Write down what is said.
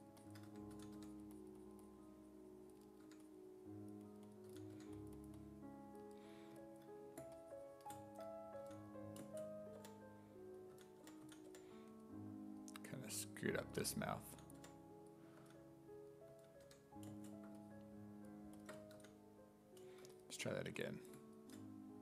Kind of screwed up this mouth. Let's try that again.